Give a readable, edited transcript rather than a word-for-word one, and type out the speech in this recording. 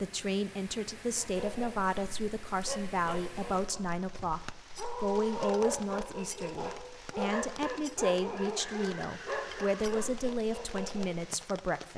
The train entered the state of Nevada through the Carson Valley about 9 o'clock, going always northeasterly, and at midday reached Reno, where there was a delay of 20 minutes for breakfast.